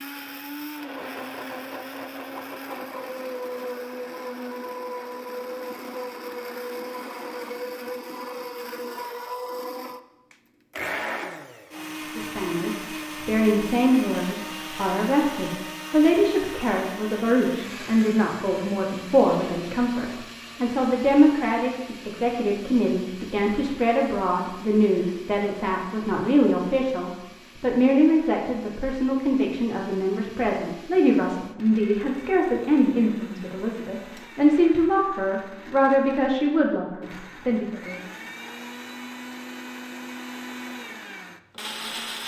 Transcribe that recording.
Defendants bearing the same warrant are arrested. Her ladyship's carriage was a barouche and did not hold more than 4 within comfort, and so the Democratic Executive Committee began to spread abroad the news that its act was not really official, but merely reflected the personal conviction of the members present. Lady Russell, indeed, had scarcely any influence with Elizabeth, and seemed to love her rather because she would love her than because of